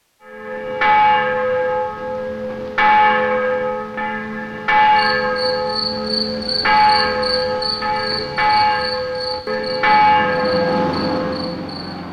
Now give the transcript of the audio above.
(no speech)